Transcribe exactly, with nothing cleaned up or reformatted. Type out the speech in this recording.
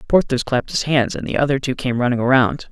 Porthos clapped his hands, and the other two came running around.